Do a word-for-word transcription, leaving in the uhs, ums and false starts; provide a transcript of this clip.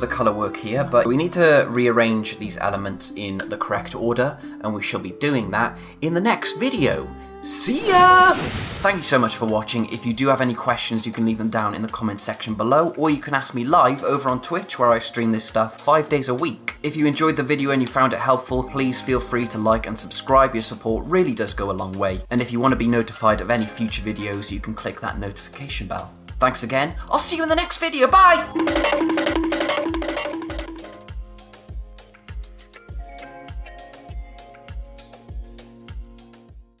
the color work here, but we need to rearrange these elements in the correct order, and we shall be doing that in the next video. See ya! Thank you so much for watching. If you do have any questions, you can leave them down in the comment section below, or you can ask me live over on Twitch, where I stream this stuff five days a week. If you enjoyed the video and you found it helpful, please feel free to like and subscribe. Your support really does go a long way. And if you want to be notified of any future videos, you can click that notification bell. Thanks again. I'll see you in the next video. Bye!